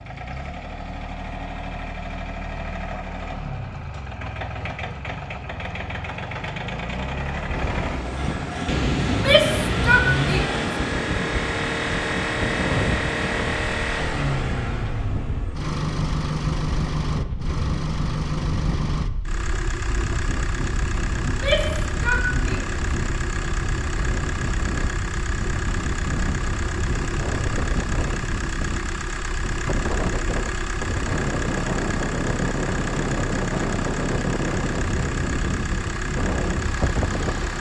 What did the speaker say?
(no speech)